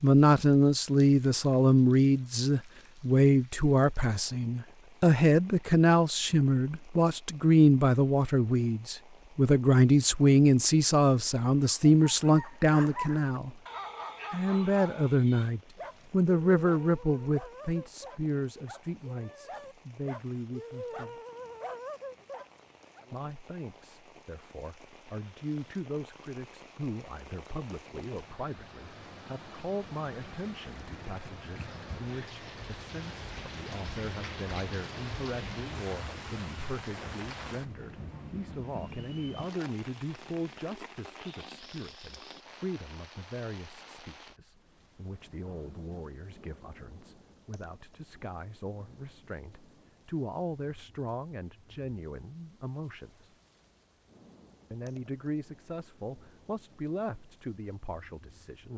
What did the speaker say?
Monotonously the solemn reeds waved to our passing. Ahead the canal shimmered, blotched green by the water weeds. With a grinding swing and seesaw of sound the steamer slunk down the canal. And that other night, when the river rippled with faint spears of street lights, vaguely reflected. My thanks, therefore, are due to those critics who, either publicly or privately, have called my attention to passages in which the sense of the author has been either incorrectly or imperfectly rendered. Least of all can any other me to do full justice to the spirit and freedom of the various speeches in which the old warriors give utterance, without disguise or restraint, to all their strong and genuine emotions. In any degree successful must be left to the impartial decision